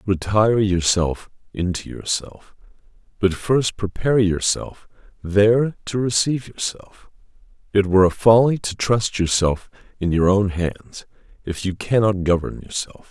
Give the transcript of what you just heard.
Retire yourself into yourself, but first prepare yourself there to receive yourself. It were a folly to trust yourself in your own hands if you cannot govern yourself.